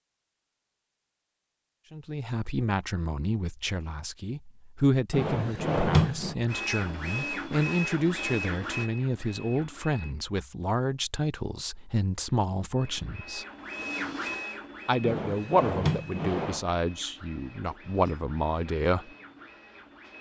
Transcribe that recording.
Sufficiently happy matrimony with Czerlaski, who had taken her to Paris and Germany and introduced her there to many of his old friends with large titles and small fortunes. "I don't know one of them that would do it besides you, not one of them, my dear."